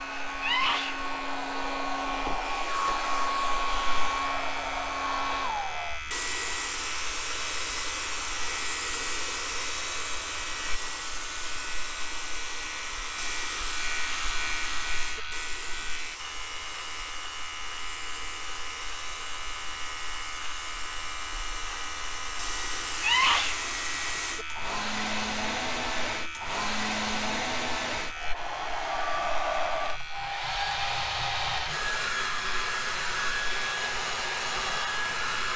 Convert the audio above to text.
(no speech)